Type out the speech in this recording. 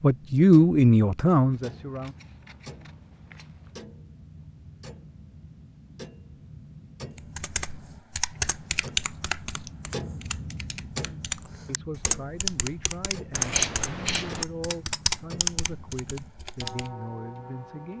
But you, in your towns that surround... This was tried and retried, and it all, Simon was acquitted. There being no evidence against